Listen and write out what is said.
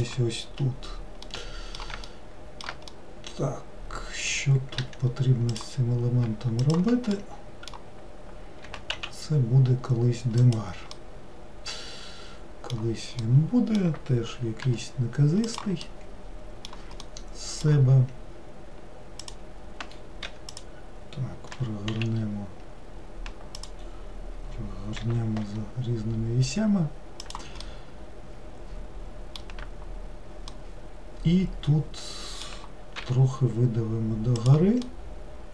Ось тут. Так, що тут потрібно з цим елементом робити? Це буде колись демар. Колись він буде, теж якийсь неказистий з себе. Так, прогорнемо за різними вісями. І тут трохи видавимо догори.